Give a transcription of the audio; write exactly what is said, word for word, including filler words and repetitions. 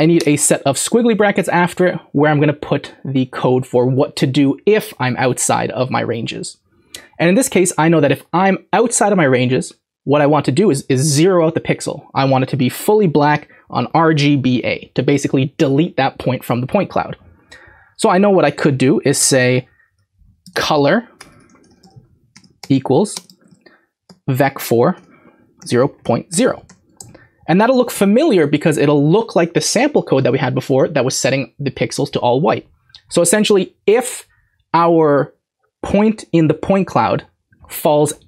I need a set of squiggly brackets after it where I'm going to put the code for what to do if I'm outside of my ranges. And in this case, I know that if I'm outside of my ranges, what I want to do is, is zero out the pixel. I want it to be fully black on R G B A to basically delete that point from the point cloud. So I know what I could do is say color equals vec four zero point zero. And that'll look familiar because it'll look like the sample code that we had before that was setting the pixels to all white. So essentially, if our point in the point cloud falls